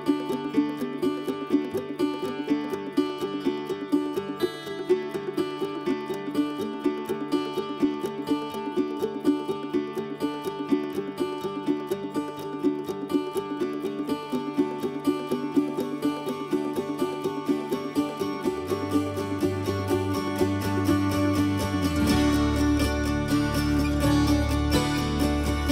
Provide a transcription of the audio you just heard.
(no speech)